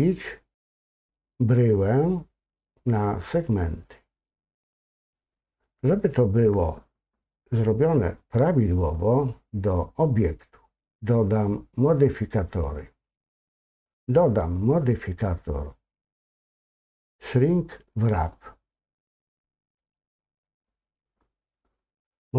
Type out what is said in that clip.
each bryłę na segmenty. Żeby to było zrobione prawidłowo, do obiektu dodam modyfikatory. Dodam modyfikator shrink wrap.